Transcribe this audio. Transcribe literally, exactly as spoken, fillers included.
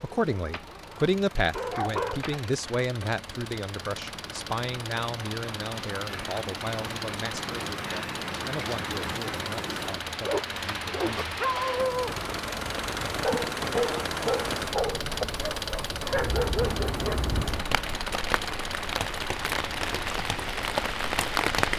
Accordingly, quitting the path, we went peeping this way and that through the underbrush, spying now here and now there, and all the while we were masquerading with death, and of one who had really not thought